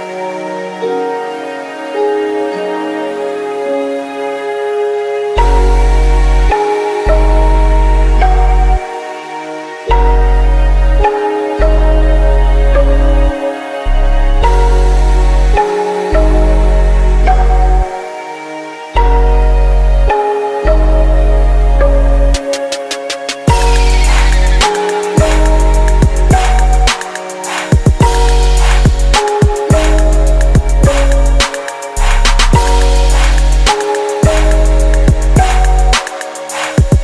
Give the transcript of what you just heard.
(no speech)